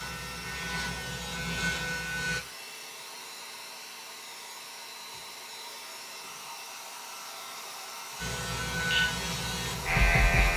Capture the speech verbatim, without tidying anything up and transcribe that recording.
(no speech)